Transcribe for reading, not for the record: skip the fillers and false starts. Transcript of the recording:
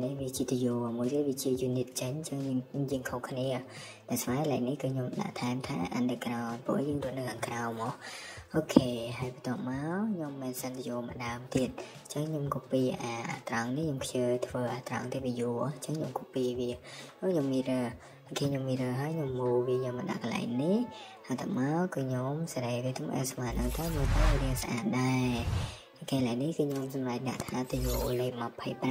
vì chỉ tự do mỗi cái vị trí unit tránh cho những không khả năng là phải lại ní cái nhóm là tham thá underground với những đồ năng cao mà ok hai tổng máu nhóm mình sanh tự do mà làm tiền cho nhóm copy trắng ní nhóm chơi vừa trắng thế video cho nhóm copy vì nhóm mirror khi nhóm mirror hay nhóm mù bây giờ mình đặt lại ní hai tổng máu cái nhóm sẽ đây với chúng em mà đang thấy một cái video sẵn đây ok lại ní cái nhóm lại đặt hai tự do lên mà phải